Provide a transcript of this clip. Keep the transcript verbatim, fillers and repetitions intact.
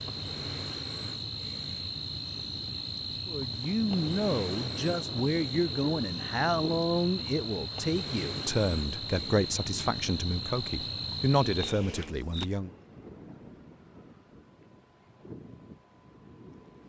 Well, you know just where you're going and how long it will take you. Turned, gave great satisfaction to Mukoki, who nodded affirmatively when the young